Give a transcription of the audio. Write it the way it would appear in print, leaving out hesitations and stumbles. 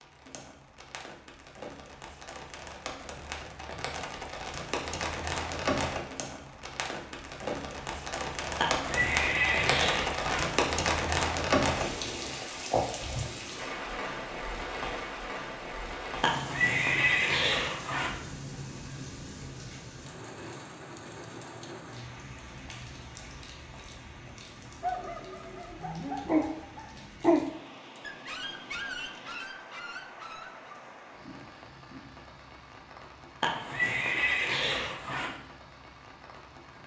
(no speech)